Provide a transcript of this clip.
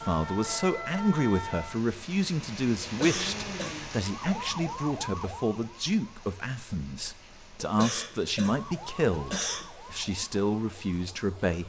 father was so angry with her for refusing to do as he wished that he actually brought her before the Duke of Athens to ask that she might be killed if she still refused to obey